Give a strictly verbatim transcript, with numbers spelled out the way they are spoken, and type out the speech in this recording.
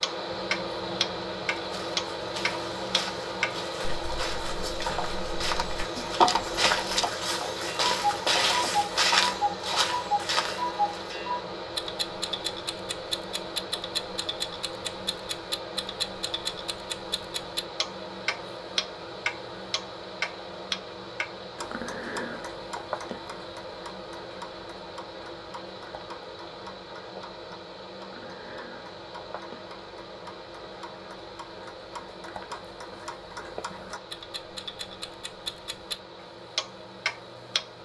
(no speech)